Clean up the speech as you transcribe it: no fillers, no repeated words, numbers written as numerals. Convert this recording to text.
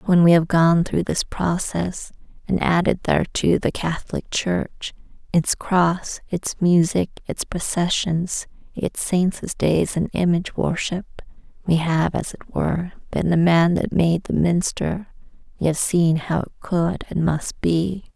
when we have gone through this process and added thereto the Catholic Church, its cross, its music, its processions, its saints' days and image worship, we have, as it were, been the man that made the minster. We have seen how it could and must be,